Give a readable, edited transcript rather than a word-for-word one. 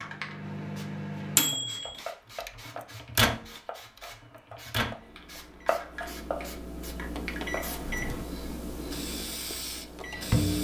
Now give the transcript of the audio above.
(no speech)